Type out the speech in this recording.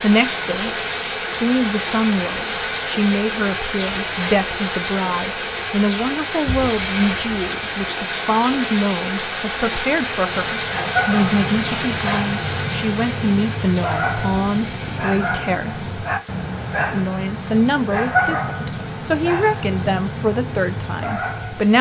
The next day, soon as the sun rose, she made her appearance, decked as a bride, in the wonderful robes and jewels which the fond gnome had prepared for her. In these magnificent garments she went to meet the gnome on the great terrace. Annoyance, the number was different, so he reckoned them for the third time. But now